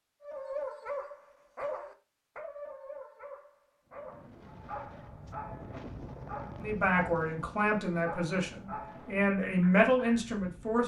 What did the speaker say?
me backward and clamped in that position, and a metal instrument forced